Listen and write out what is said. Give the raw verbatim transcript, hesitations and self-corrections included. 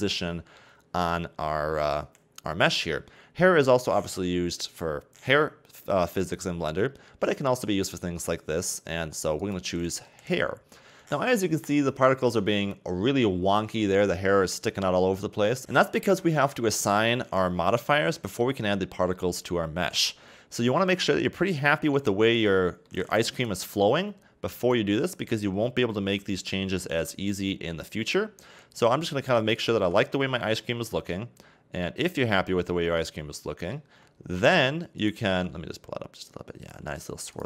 position on our uh, our mesh here. Hair is also obviously used for hair uh, physics in Blender, but it can also be used for things like this, and so we're going to choose hair. Now, as you can see, the particles are being really wonky there. The hair is sticking out all over the place, and that's because we have to assign our modifiers before we can add the particles to our mesh. So you want to make sure that you're pretty happy with the way your, your ice cream is flowing before you do this, because you won't be able to make these changes as easy in the future. So I'm just going to kind of make sure that I like the way my ice cream is looking. And if you're happy with the way your ice cream is looking, then you can, let me just pull it up just a little bit. Yeah, nice little swirl